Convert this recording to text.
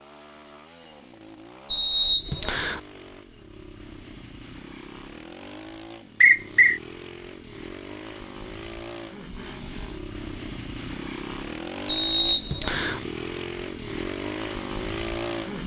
(no speech)